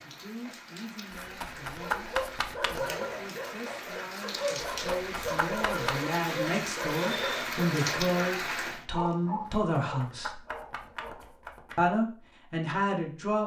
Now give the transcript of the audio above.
Next door in the Troy Tom Tother house. And had a drum